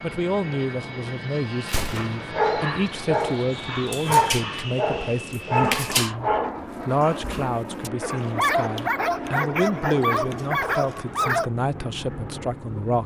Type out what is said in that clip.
But we all knew that it was of no use to grieve, and each set to work to do all he could to make the place look neat and clean. Large clouds could be seen in the sky, and the wind blew as we had not felt it since the night our ship had struck on the rock.